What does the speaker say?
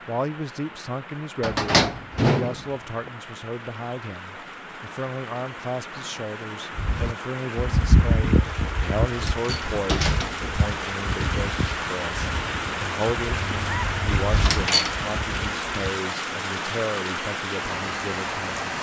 While he was deep sunk in his reverie, the rustle of tartans was heard behind him. A friendly arm clasped his shoulders, and a friendly voice exclaimed, "Count his sword poised, the point aimed at Joseph's breast, and holding it he watched him, watching his face, and the terror reflected upon his livid countenance.